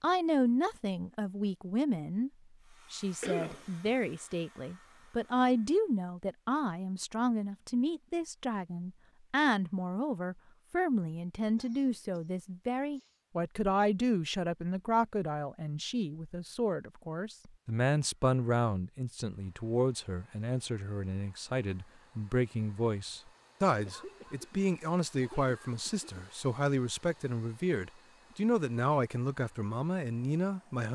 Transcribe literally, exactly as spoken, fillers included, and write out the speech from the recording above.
"I know nothing of weak women," she said very stately, "but I do know that I am strong enough to meet this dragon, and, moreover, firmly intend to do so this very—" "What could I do shut up in the crocodile, and she with a sword, of course?" The man spun round instantly towards her and answered her in an excited and breaking voice. "Besides, it's being honestly acquired from a sister, so highly respected and revered. Do you know that now I can look after Mama and Nina, my